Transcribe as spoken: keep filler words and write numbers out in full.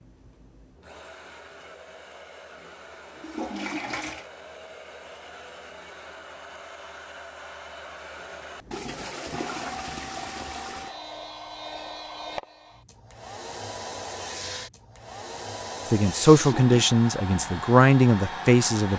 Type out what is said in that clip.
It's against social conditions, against the grinding of the faces of the